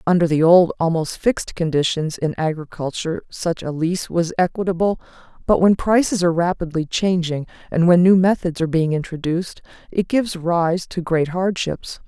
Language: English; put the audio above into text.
Under the old, almost fixed conditions in agriculture, such a lease was equitable, but when prices are rapidly changing and when new methods are being introduced, it gives rise to great hardships.